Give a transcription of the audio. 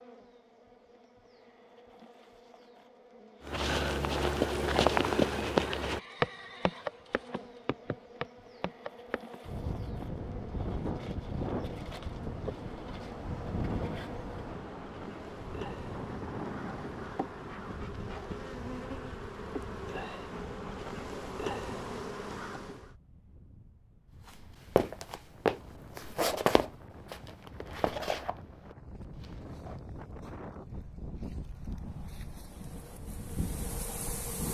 (no speech)